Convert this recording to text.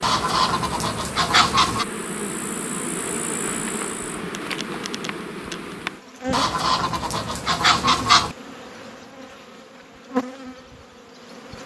(no speech)